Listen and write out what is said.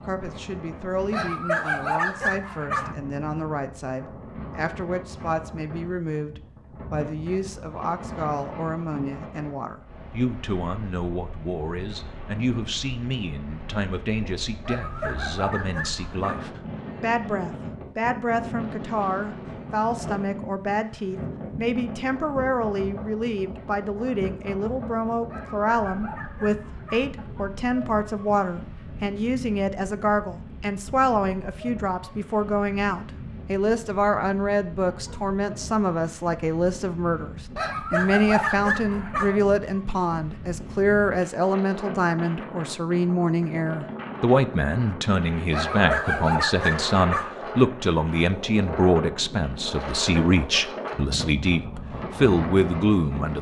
Carpet should be thoroughly beaten on the wrong side first and then on the right side, after which spots may be removed by the use of oxgall or ammonia and water. You, Tuan, know what war is, and you have seen me in time of danger seek death as other men seek life. Bad breath. Bad breath from catarrh, foul stomach, or bad teeth may be temporarily relieved by diluting a little bromochloralum with 8 or 10 parts of water and using it as a gargle, and swallowing a few drops before going out. A list of our unread books torments some of us like a list of murders. In many a fountain, rivulet, and pond, as clear as elemental diamond or serene morning air. The white man, turning his back upon the setting sun, looked along the empty and broad expanse of the sea reach, endlessly deep, filled with gloom under